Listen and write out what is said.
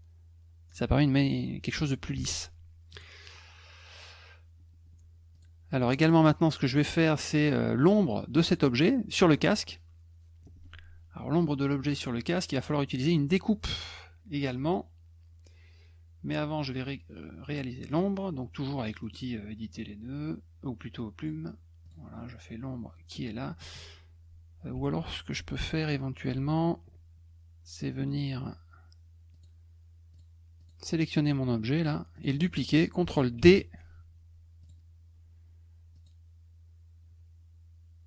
Ça permet quelque chose de plus lisse. Alors également maintenant, ce que je vais faire, c'est l'ombre de cet objet sur le casque. Alors l'ombre de l'objet sur le casque, il va falloir utiliser une découpe également. Mais avant, je vais réaliser l'ombre, donc toujours avec l'outil éditer les nœuds, ou plutôt plume. Voilà, je fais l'ombre qui est là. Ou alors ce que je peux faire éventuellement, c'est venir sélectionner mon objet là, et le dupliquer, CTRL D.